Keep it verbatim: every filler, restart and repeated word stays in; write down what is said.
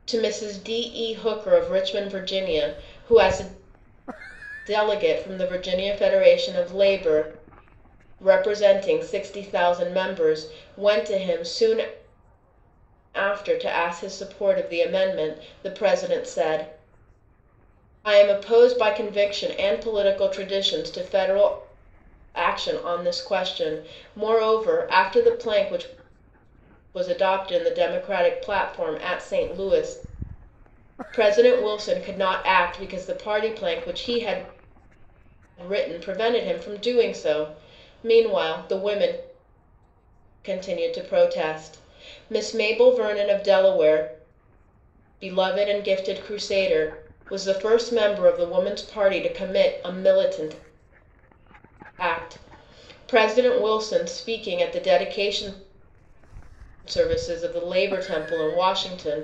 to Missus D E Hooker of Richmond, Virginia, who as a delegate from the Virginia Federation of Labor, representing sixty thousand members, went to him soon after to ask his support of the amendment, the President said, "I am opposed by conviction and political traditions to federal action on this question. Moreover, after the plank which was adopted in the Democratic platform at Saint Louis, President Wilson could not act because the party plank which he had written prevented him from doing so. Meanwhile, the women continued to protest. Miss Mabel Vernon of Delaware, beloved and gifted crusader, was the first member of the Woman's Party to commit a militant act. President Wilson, speaking at the dedication services of the Labor Temple in Washington,